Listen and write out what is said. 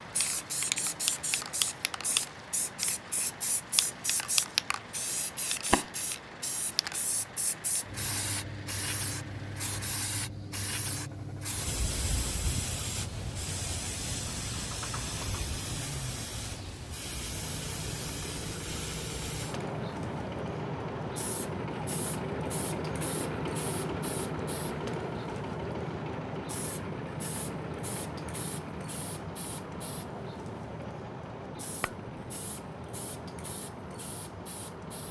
(no speech)